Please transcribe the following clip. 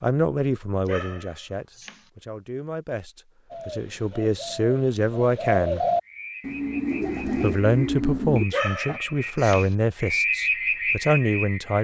I'm not ready for my wedding just yet, but I'll do my best that it shall be as soon as ever I can. I've learned to perform some tricks with flour in their fists, but only when time